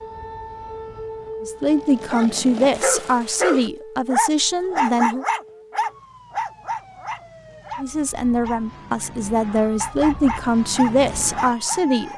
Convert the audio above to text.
Lately come to this, our city, a physician then and the Rambas is that there is lately come to this, our city,